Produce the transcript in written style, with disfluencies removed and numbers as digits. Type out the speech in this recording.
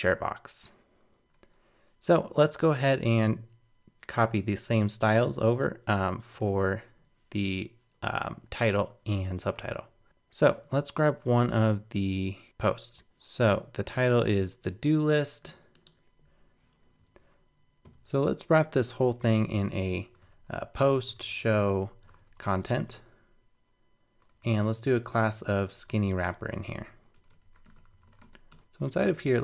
share box. So let's go ahead and copy these same styles over for the title and subtitle. So let's grab one of the posts. So the title is the do list. So let's wrap this whole thing in a post show content. And let's do a class of skinny wrapper in here. So inside of here,